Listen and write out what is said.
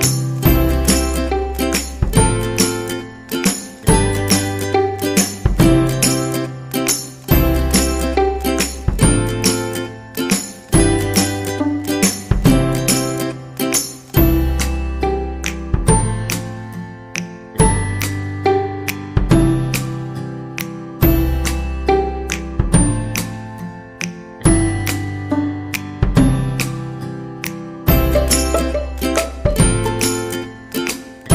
(no speech)